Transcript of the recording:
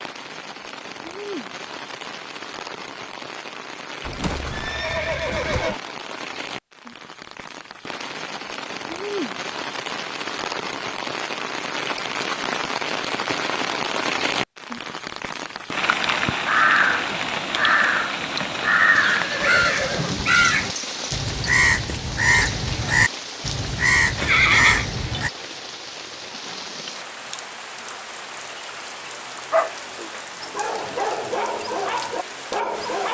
(no speech)